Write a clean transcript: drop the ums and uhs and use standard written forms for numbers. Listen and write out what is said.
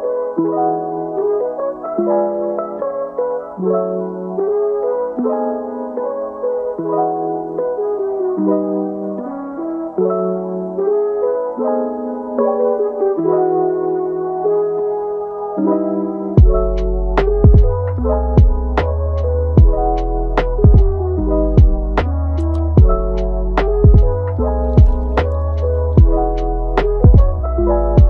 (no speech)